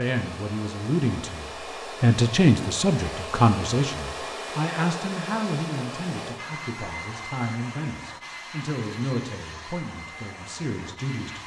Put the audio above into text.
understand what he was alluding to, and to change the subject of conversation, I asked him how he intended to occupy his time in Venice until his military appointment gave him serious duties to